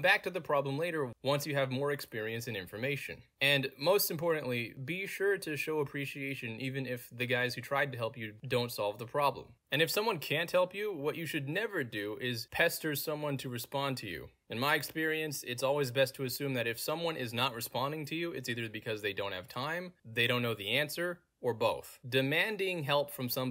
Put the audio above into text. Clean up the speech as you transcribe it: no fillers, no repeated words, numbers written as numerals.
back to the problem later once you have more experience and information. And most importantly, be sure to show appreciation even if the guys who tried to help you don't solve the problem. And if someone can't help you, what you should never do is pester someone to respond to you. In my experience, it's always best to assume that if someone is not responding to you, it's either because they don't have time, they don't know the answer, or both. Demanding help from somebody